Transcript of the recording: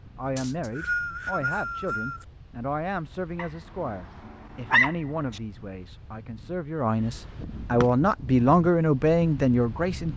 I am married, I have children, and I am serving as a squire. If in any one of these ways I can serve your highness, I will not be longer in obeying than your grace